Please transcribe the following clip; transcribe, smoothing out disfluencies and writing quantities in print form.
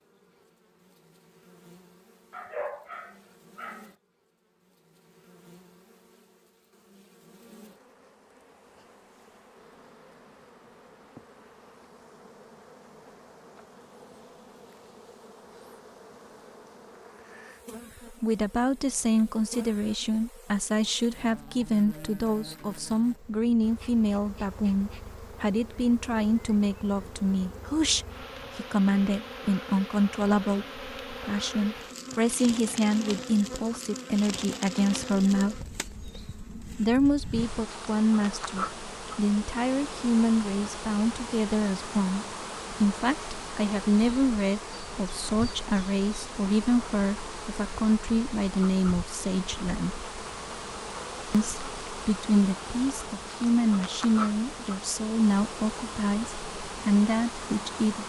With about the same consideration as I should have given to those of some grinning female baboon, had it been trying to make love to me. "Hush!" he commanded in uncontrollable passion, pressing his hand with impulsive energy against her mouth. There must be but one master, the entire human race bound together as one. In fact, I have never read of such a race or even heard of a country by the name of Sageland. Between the piece of human machinery your soul now occupies and that which it